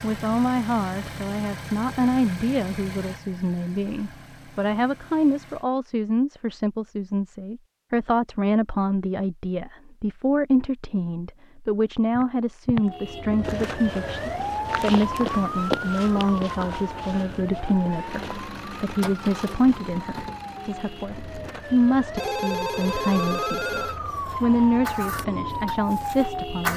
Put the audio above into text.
with all my heart, though I have not an idea whose little Susan may be. But I have a kindness for all Susans, for simple Susan's sake. Her thoughts ran upon the idea, before entertained, but which now had assumed the strength of a conviction, that Mr. Thornton no longer held his former good opinion of her, that he was disappointed in her. Mrs. Hepworth, you must excuse this unkindness, he said. When the nursery is finished, I shall insist upon a